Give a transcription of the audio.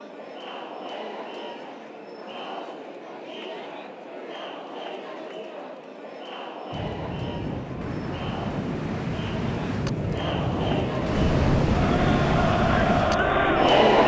(no speech)